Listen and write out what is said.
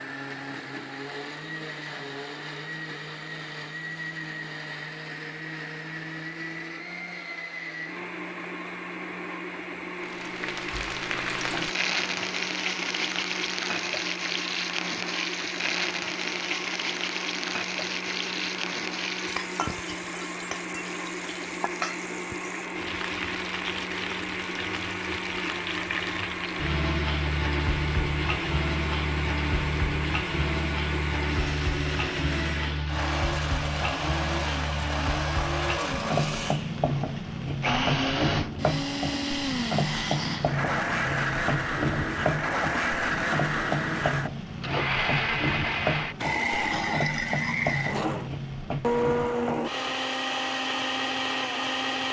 (no speech)